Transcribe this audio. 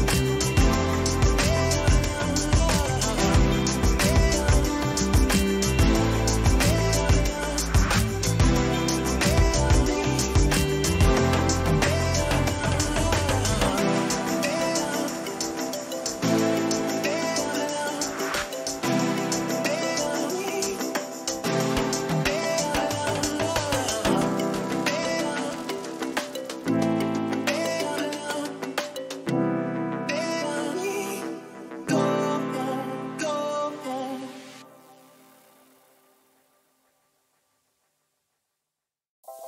(no speech)